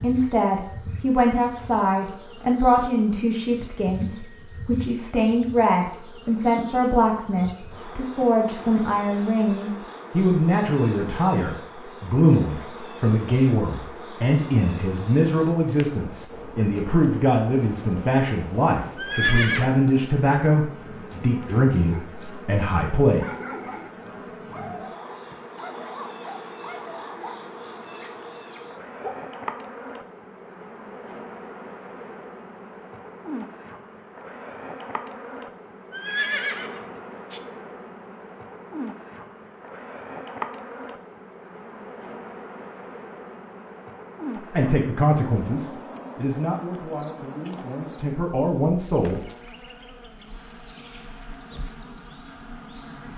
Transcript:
Instead, he went outside and brought in 2 sheepskins, which he stained red and sent for a blacksmith to forge some iron rings. He would naturally retire, gloomily, from the gay world and end his miserable existence in the approved Guy Livingston fashion of life between Cavendish tobacco, deep drinking, and high play. And take the consequences. It is not worthwhile to lose one's temper or one's soul